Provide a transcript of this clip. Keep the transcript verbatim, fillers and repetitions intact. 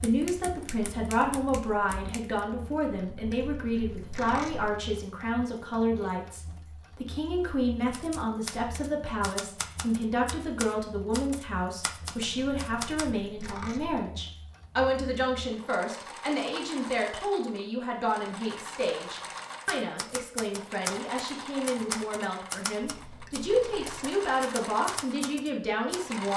The news that the prince had brought home a bride had gone before them, and they were greeted with flowery arches and crowns of colored lights. The king and queen met them on the steps of the palace and conducted the girl to the woman's house, where she would have to remain until her marriage. I went to the junction first, and the agent there told me you had gone in hate stage. China, exclaimed Freddie as she came in with more milk for him. Did you take Snoop out of the box, and did you give Downy some water?